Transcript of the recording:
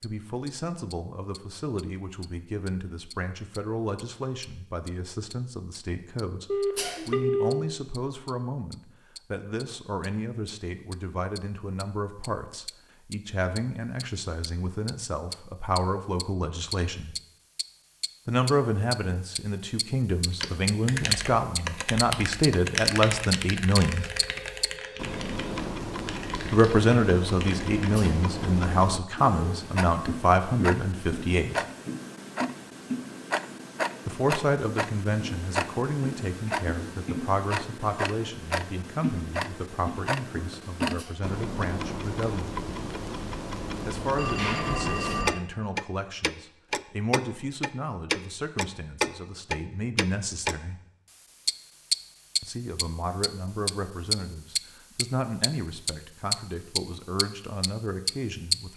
to be fully sensible of the facility which will be given to this branch of federal legislation by the assistance of the state codes, we need only suppose for a moment that this or any other state were divided into a number of parts, each having and exercising within itself a power of local legislation. The number of inhabitants in the two kingdoms of England and Scotland cannot be stated at less than 8 million. The representatives of these 8 millions in the House of Commons amount to 558. The foresight of the Convention has accordingly taken care that the progress of population may be accompanied with a proper increase of the representative branch of the government. As far as it may consist of internal collections, a more diffusive knowledge of the circumstances of the state may be necessary. The of a moderate number of representatives does not in any respect contradict what was urged on another occasion with